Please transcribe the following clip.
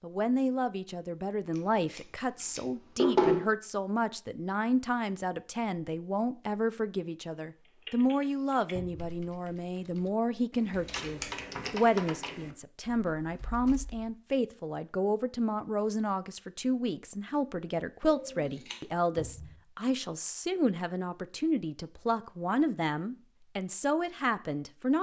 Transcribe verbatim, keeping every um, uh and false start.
But when they love each other better than life, it cuts so deep and hurts so much that nine times out of ten they won't ever forgive each other. The more you love anybody, Nora May, the more he can hurt you. The wedding is to be in September, and I promised Aunt Faithful I'd go over to Montrose in August for two weeks and help her to get her quilts ready. The eldest, I shall soon have an opportunity to pluck one of them. And so it happened, for not